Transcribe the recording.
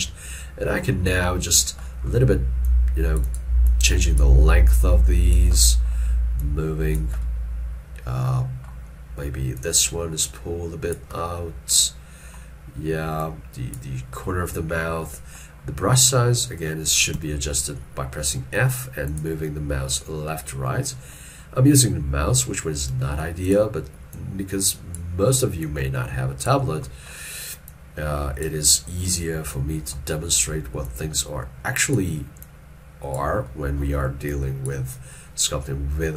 And I can now just a little bit, changing the length of these, moving, maybe this one is pulled a bit out. Yeah, the corner of the mouth. The brush size, again, should be adjusted by pressing F and moving the mouse left to right. I'm using the mouse, which was not ideal, but because most of you may not have a tablet, it is easier for me to demonstrate what things actually are when we are dealing with sculpting with